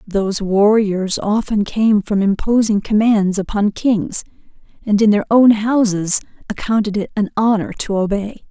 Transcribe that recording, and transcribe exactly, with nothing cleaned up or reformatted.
Those warriors often came from imposing commands upon kings, and in their own houses accounted it an honor to obey.